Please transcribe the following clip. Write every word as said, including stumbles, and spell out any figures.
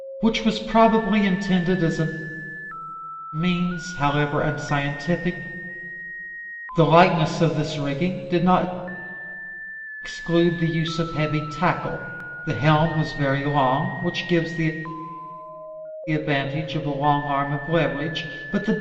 which was probably intended as a means, however unscientific. The lightness of this rigging did not exclude the use of heavy tackle. The helm was very long, which gives the, the advantage of a long arm of leverage, but the